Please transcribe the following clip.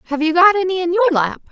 Have you got any in your lap?